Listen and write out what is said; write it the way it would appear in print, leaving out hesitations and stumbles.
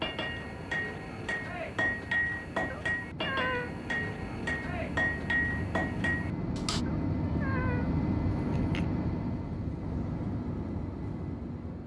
(no speech)